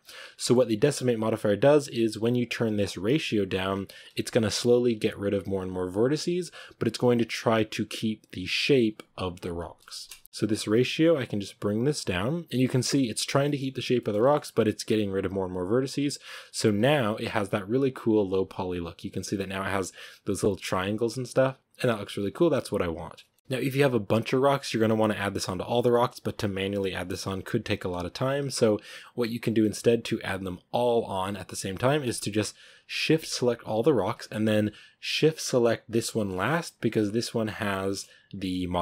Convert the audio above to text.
So what the decimate modifier does is when you turn this ratio down, it's going to slowly get rid of more and more vortices, but it's going to try to keep the shape of the rocks. So this ratio, I can just bring this down, and you can see it's trying to keep the shape of the rocks, but it's getting rid of more and more vertices. So now it has that really cool low poly look. You can see that now it has those little triangles and stuff, and that looks really cool. That's what I want. Now, if you have a bunch of rocks, you're going to want to add this onto all the rocks, but to manually add this on could take a lot of time. So what you can do instead to add them all on at the same time is to just shift select all the rocks and then shift select this one last, because this one has the